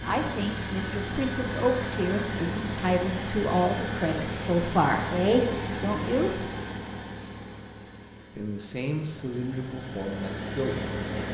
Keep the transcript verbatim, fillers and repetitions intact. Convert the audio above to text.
I think Mister Princess Oaks here is entitled to all the credit so far, eh? Don't you?" In the same cylindrical form as stilts,